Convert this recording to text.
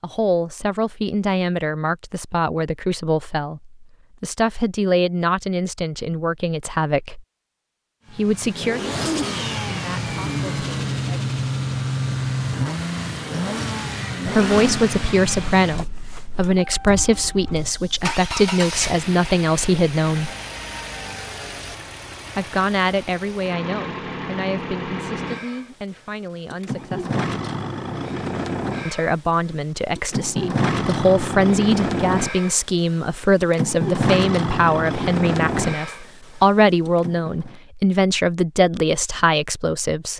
A hole several feet in diameter marked the spot where the crucible fell. The stuff had delayed not an instant in working its havoc. He would secure Her voice was a pure soprano, of an expressive sweetness which affected notes as nothing else he had known. I've gone at it every way I know, and I have been consistently and finally unsuccessful. Enter a bondman to ecstasy, the whole frenzied, gasping scheme a furtherance of the fame and power of Henry Maxineff, already world-known, inventor of the deadliest high explosives.